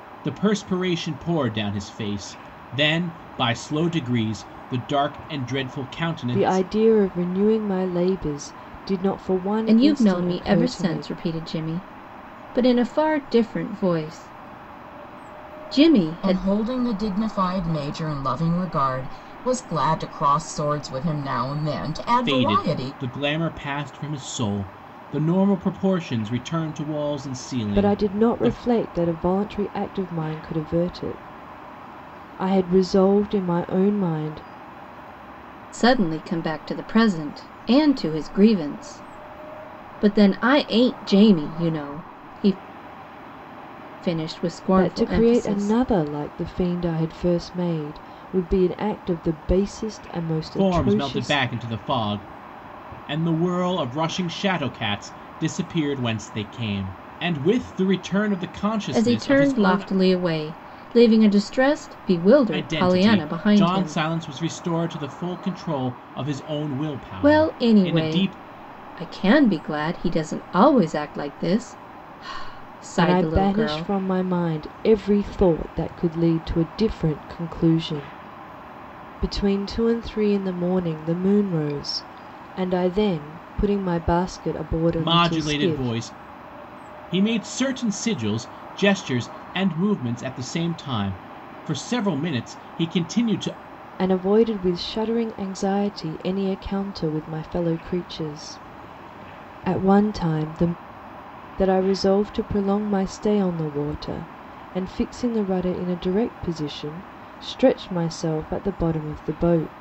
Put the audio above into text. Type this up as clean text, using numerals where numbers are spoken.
The perspiration poured down his face. Then, by slow degrees, the dark and dreadful countenance... The idea of renewing my labours did not for one instant... And you've known me ever since, repeated Jimmy, but in a far different voice. Jimmy had... And holding the dignified Major in loving regard, was glad to cross swords with him now and then to add variety. The glamour passed from his soul. The normal proportions returned to walls and ceiling. But I did not reflect that a voluntary act of mine could avert it. I had resolved in my own mind. Suddenly come back to the present, and to his grievance. But then I ain't Jamie, you know, he finished with scornful emphasis. That to create another like the fiend I had first made would be an act of the basest and most atrocious... Forms melted back into the fog, and the whirl of rushing shadow cats disappeared whence they came. And with the return of the consciousness... As he turned loftily away, leaving a distressed, bewildered Pollyanna behind him. John Silence was restored to the full control of his own willpower. Well, anyway, I can be glad he doesn't always act like this, sighed the little girl. I banished from my mind every thought that could lead to a different conclusion. Between 2 and 3 in the morning the moon rose, and I then, putting my basket aboard a modulated voice, he made certain sigils, gestures, and movements at the same time. For several minutes he continued to... and avoided with shuddering anxiety any encounter with my fellow creatures. At one time that I resolved to prolong my stay on the water, and fixing the rudder in a direct position, stretched myself at the bottom of the boat.